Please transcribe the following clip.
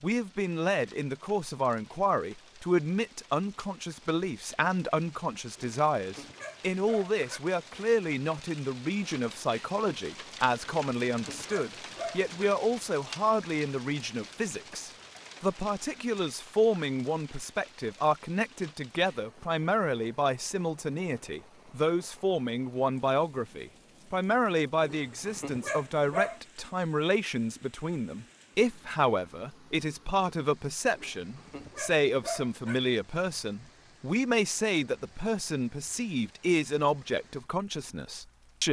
We have been led in the course of our inquiry to admit unconscious beliefs and unconscious desires. In all this, we are clearly not in the region of psychology, as commonly understood, yet we are also hardly in the region of physics. The particulars forming one perspective are connected together primarily by simultaneity, those forming one biography, primarily by the existence of direct time relations between them. If, however, it is part of a perception, say of some familiar person, we may say that the person perceived is an object of consciousness.